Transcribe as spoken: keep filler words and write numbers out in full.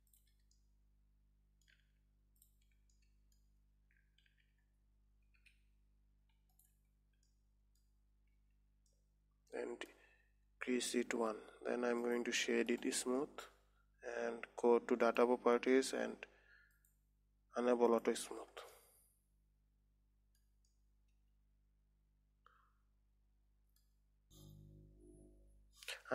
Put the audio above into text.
and crease it one. Then I'm going to shade it smooth and go to data properties and enable auto smooth.